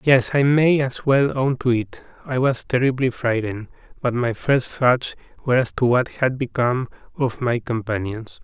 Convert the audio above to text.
Yes, I may as well own to it. I was terribly frightened, but my first thoughts were as to what had become of my companions.